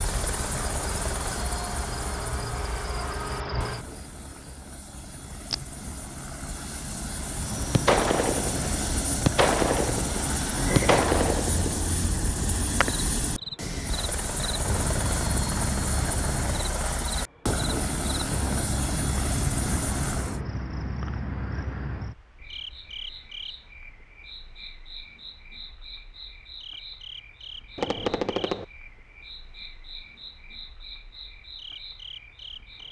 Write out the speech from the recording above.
(no speech)